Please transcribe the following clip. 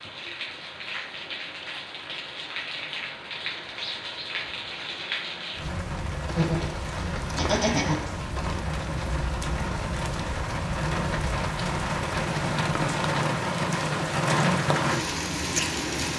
(no speech)